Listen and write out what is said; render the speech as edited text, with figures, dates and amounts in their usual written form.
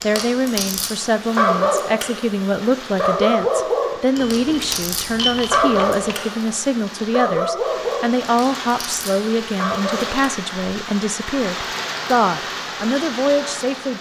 There they remained for several minutes, executing what looked like a dance. Then the leading shoe turned on its heel as if giving a signal to the others, and they all hopped slowly again into the passageway and disappeared. God, another voyage safely